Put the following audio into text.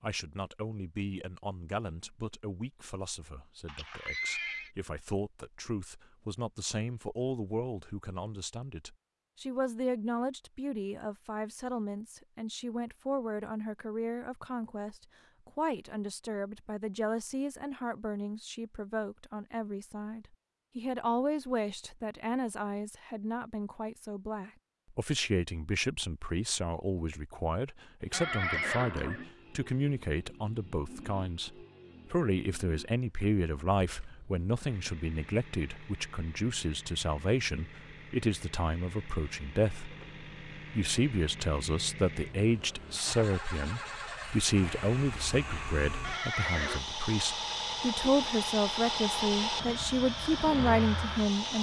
"I should not only be an ungallant, but a weak philosopher," said Dr. X, "if I thought that truth was not the same for all the world who can understand it." She was the acknowledged beauty of 5 settlements, and she went forward on her career of conquest quite undisturbed by the jealousies and heartburnings she provoked on every side. He had always wished that Anna's eyes had not been quite so black. Officiating bishops and priests are always required, except on Good Friday, to communicate under both kinds. Truly, if there is any period of life when nothing should be neglected which conduces to salvation, it is the time of approaching death. Eusebius tells us that the aged Serapion received only the sacred bread at the hands of the priest. She told herself recklessly that she would keep on writing to him